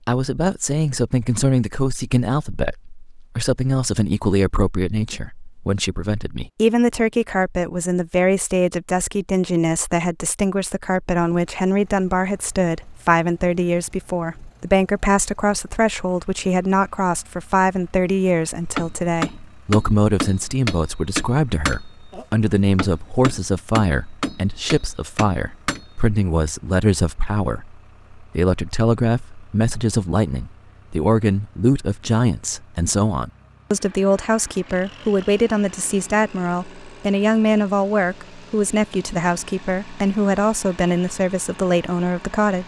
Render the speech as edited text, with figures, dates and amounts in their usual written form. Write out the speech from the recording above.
I was about saying something concerning the Kosekin alphabet, or something else of an equally appropriate nature, when she prevented me. Even the turkey carpet was in the very stage of dusky dinginess that had distinguished the carpet on which Henry Dunbar had stood 35 years before. The banker passed across the threshold which he had not crossed for 35 years until today. Locomotives and steamboats were described to her, under the names of horses of fire and ships of fire. Printing was letters of power. The electric telegraph, messages of lightning. The organ, lute of giants, and so on. Of the old housekeeper, who had waited on the deceased admiral, and a young man of all work, who was nephew to the housekeeper, and who had also been in the service of the late owner of the cottage.